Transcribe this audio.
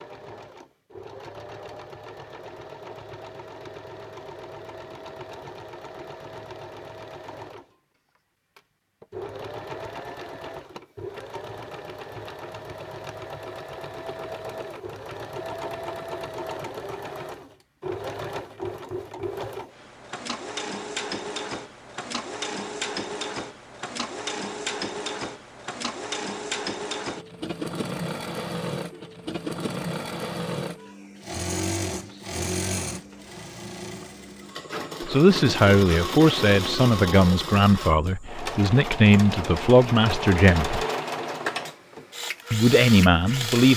So this is how the aforesaid son of a gun's grandfather is nicknamed the Flogmaster General. Would any man believe